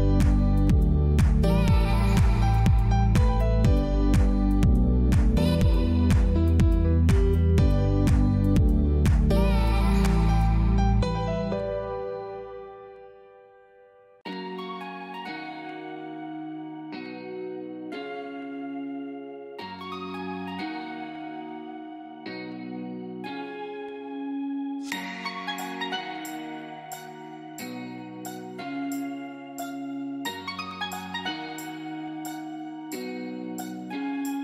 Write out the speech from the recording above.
(no speech)